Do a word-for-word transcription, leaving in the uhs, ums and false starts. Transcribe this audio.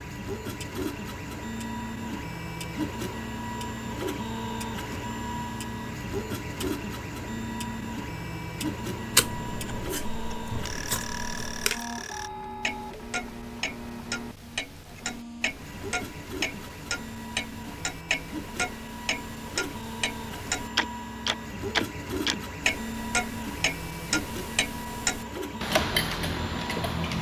(no speech)